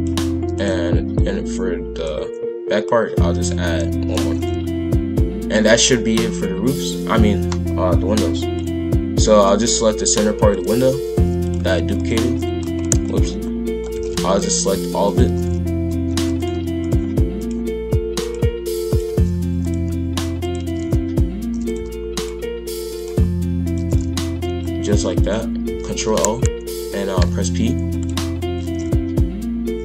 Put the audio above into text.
and for the back part, I'll just add one more. And that should be it for the roofs. The windows. So I'll just select the center part of the window that I duplicated. Whoops. I'll just select all of it. Just like that. Control L and press P.